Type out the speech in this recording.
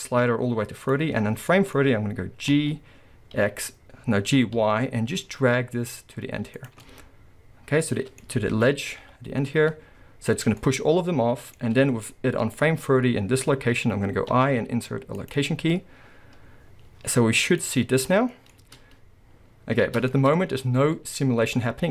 slider all the way to 30, and then frame 30, I'm going to go G, Y, and just drag this to the end here. Okay, so to the ledge at the end here. So it's going to push all of them off, and then with it on frame 30 in this location, I'm going to go I and insert a location key. So we should see this now. Okay, but at the moment there's no simulation happening.